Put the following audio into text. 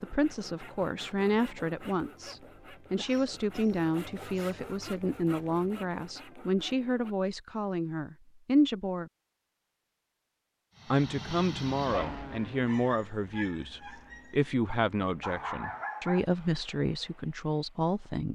The princess, of course, ran after it at once, and she was stooping down to feel if it was hidden in the long grass when she heard a voice calling her, "Ingiborg." "I'm to come tomorrow and hear more of her views, if you have no objection." Mystery of mysteries, who controls all things,